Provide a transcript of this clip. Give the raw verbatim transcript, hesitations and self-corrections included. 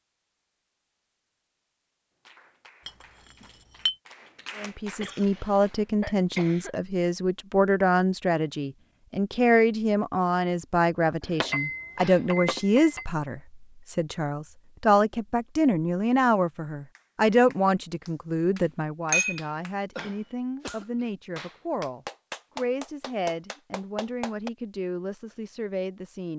War and Peace's any politic intentions of his which bordered on strategy, and carried him on as by gravitation. "I don't know where she is, Pater," said Charles. "Dolly kept back dinner nearly an hour for her." "I don't want you to conclude that my wife and I had anything of the nature of a quarrel." He raised his head, and wondering what he could do, listlessly surveyed the scene.